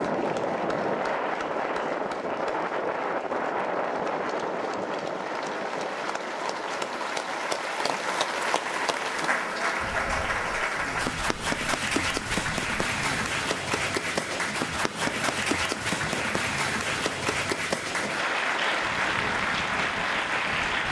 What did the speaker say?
(no speech)